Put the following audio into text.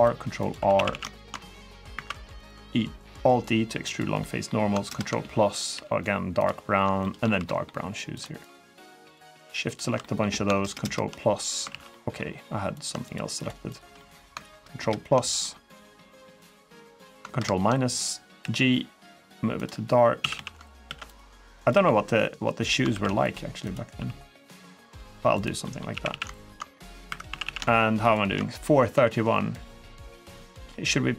R, Control R, E. Alt E to extrude long face normals, Control plus, again dark brown, and then dark brown shoes here. Shift select a bunch of those, Control plus, okay, I had something else selected. Control plus, Control minus, G, move it to dark. I don't know what the shoes were like actually back then, but I'll do something like that. And how am I doing? 431. Should we